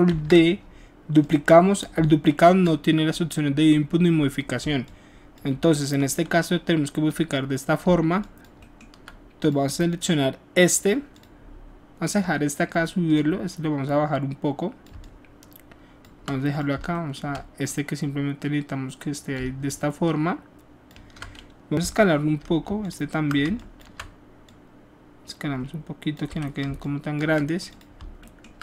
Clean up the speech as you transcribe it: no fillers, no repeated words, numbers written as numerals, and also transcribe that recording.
D duplicamos, al duplicado no tiene las opciones de input ni modificación. Entonces en este caso tenemos que modificar de esta forma. Entonces vamos a seleccionar este, vamos a dejar este acá, subirlo, este lo vamos a bajar un poco, vamos a dejarlo acá, vamos a este que simplemente necesitamos que esté ahí de esta forma, vamos a escalarlo un poco, este también, escalamos un poquito que no queden como tan grandes,